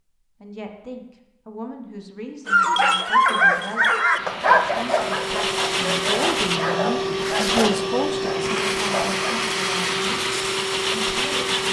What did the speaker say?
And yet think, a woman whose reason has been developed, and who is forced to